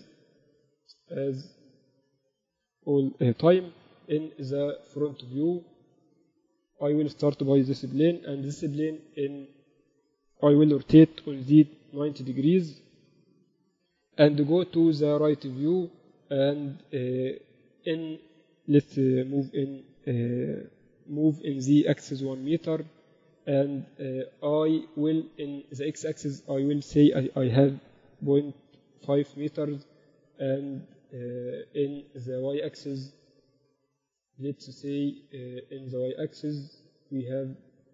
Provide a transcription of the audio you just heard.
as all time in the front view. I will start by this plane, and this plane I will rotate on the 90 degrees and go to the right view, and let's move in the axis 1 meter, and I will in the x-axis I will say I have 0.5 meters, and in the y-axis let's say in the y-axis we have